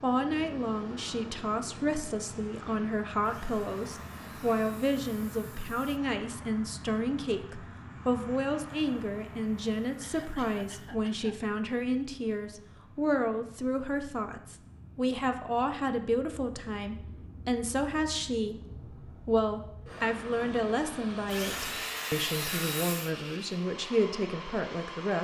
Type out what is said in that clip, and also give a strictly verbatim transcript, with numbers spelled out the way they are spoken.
All night long she tossed restlessly on her hot pillows, while visions of pounding ice and stirring cake, of Will's anger and Janet's surprise when she found her in tears, whirled through her thoughts. We have all had a beautiful time, and so has she. Well, I've learned a lesson by it. To the warm rivers in which he had taken part like the rest.